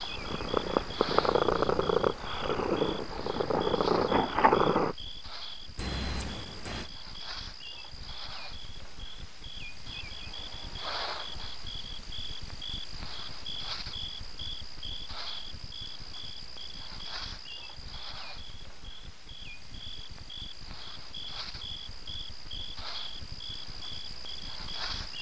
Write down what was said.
(no speech)